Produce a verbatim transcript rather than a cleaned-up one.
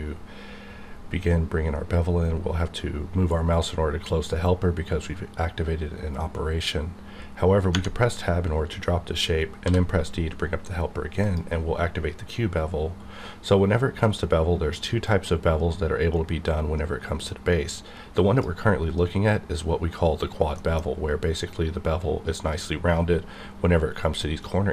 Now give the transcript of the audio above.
begin bringing our bevel in. We'll have to move our mouse in order to close the helper because we've activated an operation. However, we could press tab in order to drop the shape and then press D to bring up the helper again, and we'll activate the Q bevel. So whenever it comes to bevel, there's two types of bevels that are able to be done whenever it comes to the base. The one that we're currently looking at is what we call the quad bevel, where basically the bevel is nicely rounded whenever it comes to these corner